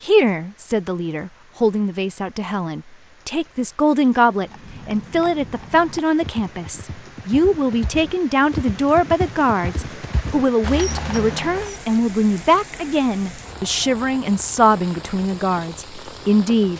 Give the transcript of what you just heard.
"Here," said the leader, holding the vase out to Helen, "take this golden goblet and fill it at the fountain on the campus. You will be taken down to the door by the guards, who will await your return and will bring you back again." Shivering and sobbing between the guards. Indeed,